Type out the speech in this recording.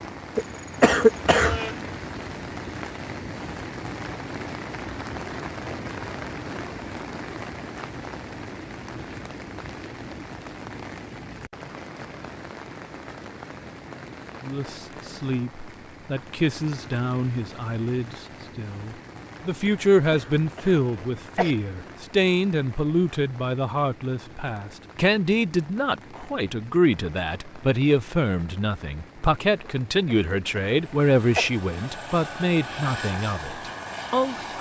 Sleep that kisses down his eyelids still. The future has been filled with fear, stained and polluted by the heartless past. Candide did not quite agree to that, but he affirmed nothing. Paquette continued her trade wherever she went, but made nothing of it.